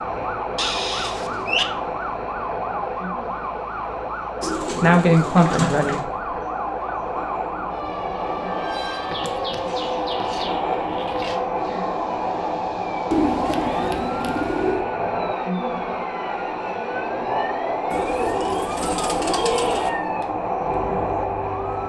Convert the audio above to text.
Now getting plundered already.